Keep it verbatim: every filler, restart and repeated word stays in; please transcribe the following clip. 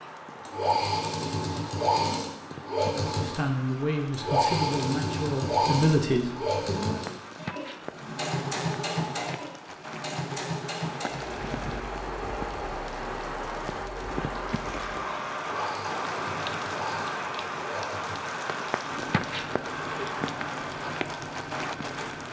Stand in the way of his considerable natural abilities.